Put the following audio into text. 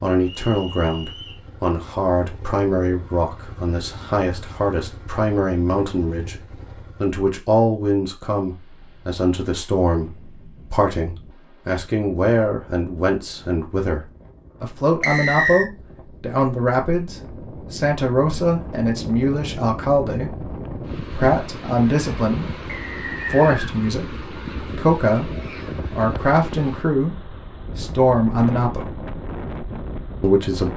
on an eternal ground, on hard primary rock, on this highest, hardest primary mountain ridge, unto which all winds come, as unto the storm, parting, asking where and whence and whither. Afloat on the Napo, down the rapids, Santa Rosa and its mulish alcalde, Pratt on discipline, forest music, coca, our craft and crew, storm on the Napo. Which is a